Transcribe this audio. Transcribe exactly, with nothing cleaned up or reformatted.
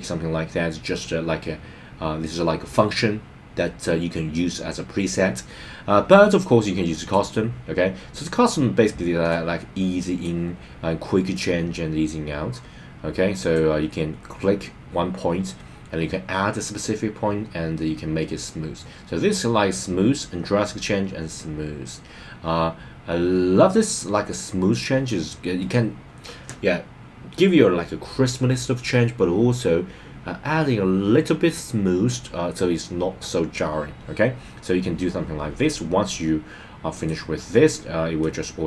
something like that. It's just uh, like a uh, this is like a function that uh, you can use as a preset, uh, but of course you can use a custom. Okay, so the custom basically uh, like easy in, uh, quick change and easing out. Okay, so uh, you can click one point and you can add a specific point and you can make it smooth. So this is like smooth and drastic change and smooth. Uh, I love this like a smooth change. Is you can yeah give you like a crispness of change, but also uh, adding a little bit smooth, uh, so it's not so jarring. Okay, so you can do something like this. Once you are finished with this, uh, it will just